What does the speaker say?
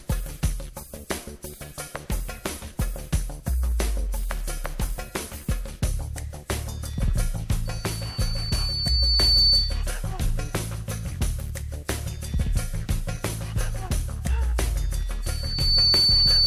(no speech)